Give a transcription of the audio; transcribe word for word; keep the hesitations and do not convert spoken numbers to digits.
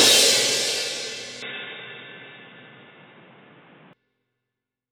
(no speech)